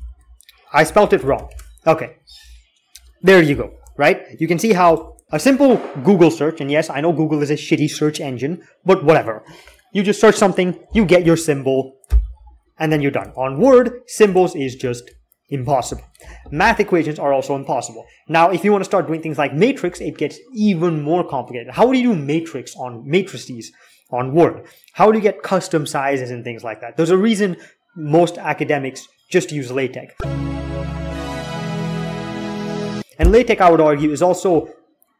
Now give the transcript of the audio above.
I spelled it wrong. Okay. There you go, right? You can see how a simple Google search, and yes, I know Google is a shitty search engine, but whatever. You just search something, you get your symbol, and then you're done. On Word, symbols is just impossible. Math equations are also impossible. Now, if you want to start doing things like matrix, it gets even more complicated. How do you do matrices on Word? How do you get custom sizes and things like that? There's a reason most academics just use LaTeX. And LaTeX, I would argue, is also